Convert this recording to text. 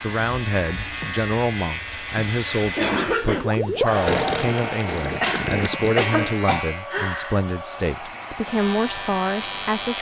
The Roundhead, General Monk, and his soldiers proclaimed Charles King of England and escorted him to London in splendid state. It became more sparse as the